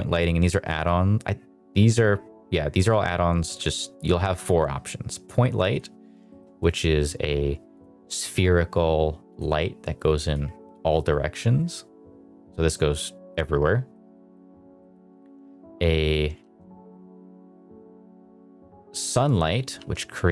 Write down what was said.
lighting, and these are add-on. These are all add-ons. Just you'll have 4 options. Point light, which is a spherical light that goes in all directions. So this goes everywhere. A sunlight, which creates